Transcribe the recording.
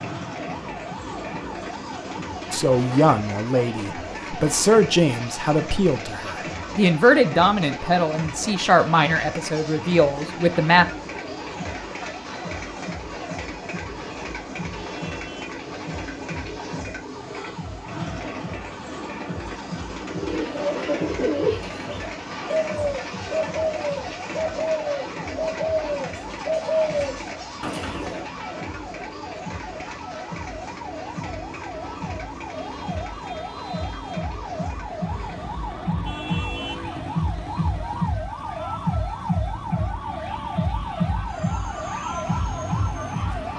So young a lady, but Sir James had appealed to her. The inverted dominant pedal in the C-sharp minor episode reveals, with the map